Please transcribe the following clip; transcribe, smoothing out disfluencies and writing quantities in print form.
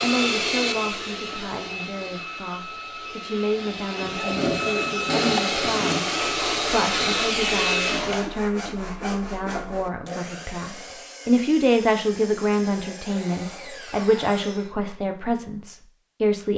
Among the show-off digitized and various props, which he made Madame Ranconier say she wouldn't despise, but at her desire they returned to inform Valancourt of what had passed. "In a few days I shall give a grand entertainment, at which I shall request their presence," scarcely